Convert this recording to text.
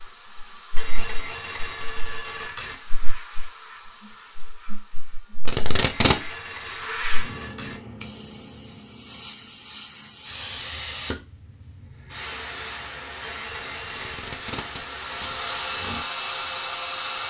(no speech)